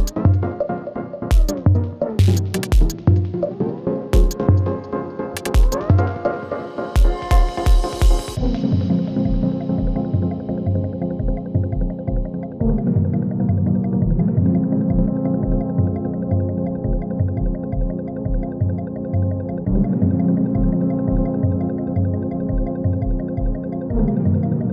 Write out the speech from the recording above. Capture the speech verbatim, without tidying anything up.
(no speech)